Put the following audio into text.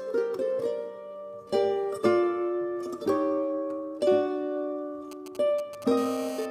(no speech)